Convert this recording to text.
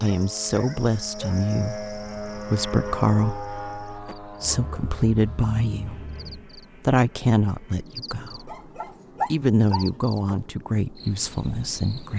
"I am so blessed in you," whispered Carl, "so completed by you, that I cannot let you go, even though you go on to great usefulness and great